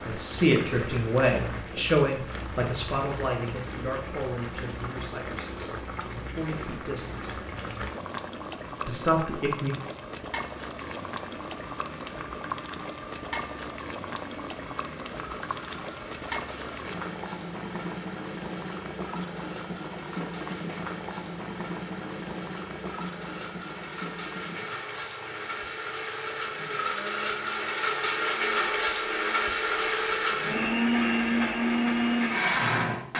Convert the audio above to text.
and see it drifting away, showing like a spot of light against the dark foliage of the cypresses, 40 feet distant. To stop the ICNU.